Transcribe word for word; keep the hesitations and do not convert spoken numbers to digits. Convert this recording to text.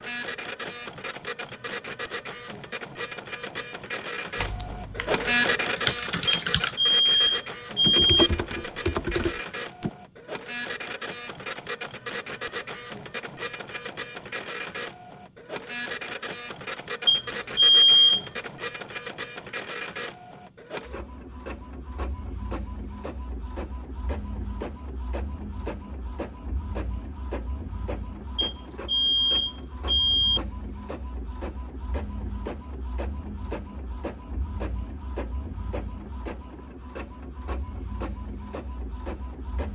(no speech)